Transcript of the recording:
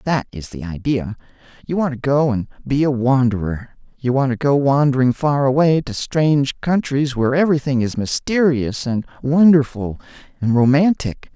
That is the idea. You want to go and be a wanderer. You want to go wandering far away to strange countries where everything is mysterious and wonderful and romantic.